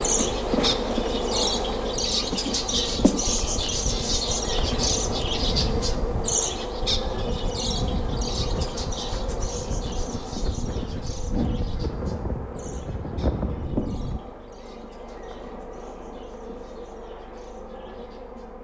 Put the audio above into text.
(no speech)